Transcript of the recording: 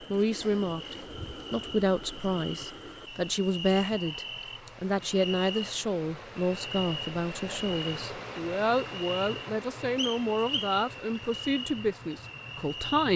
Maurice remarked, not without surprise, that she was bareheaded, and that she had neither shawl nor scarf about her shoulders. "Well, well, let us say no more of that, and proceed to business. Call time!